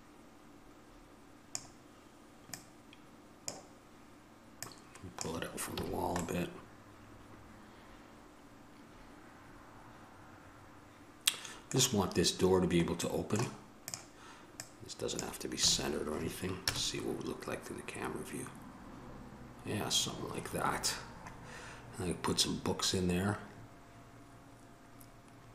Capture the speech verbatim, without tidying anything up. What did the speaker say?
Pull it out from the wall a bit. I just want this door to be able to open. This doesn't have to be centered or anything. Let's see what it would look like through the camera view. Yeah, something like that. And I can put some books in there.